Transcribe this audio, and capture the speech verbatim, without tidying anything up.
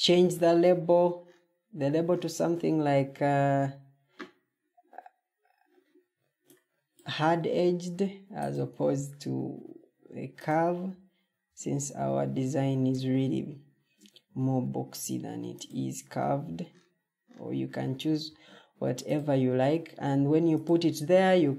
change the label, the label to something like uh, hard-edged as opposed to a curve, since our design is really more boxy than it is curved. Or you can choose whatever you like, and when you put it there, you